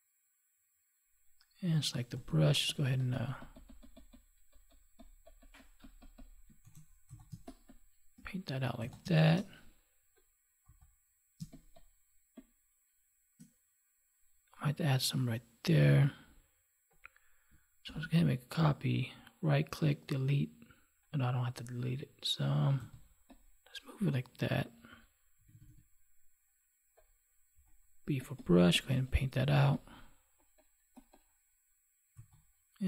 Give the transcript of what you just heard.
And select the brush. Just go ahead and paint that out like that. I might add some right there. So let's go ahead and make a copy. Right click, delete. And I don't have to delete it. So let's move it like that. B for brush. Go ahead and paint that out.